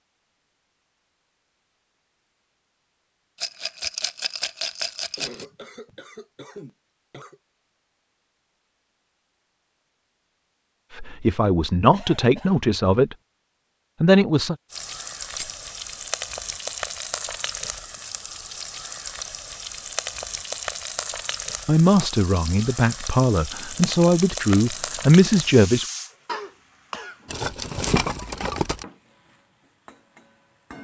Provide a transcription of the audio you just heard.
if I was not to take notice of it, and then it was such... My master rang in the back parlour, and so I withdrew, and Mrs. Jervis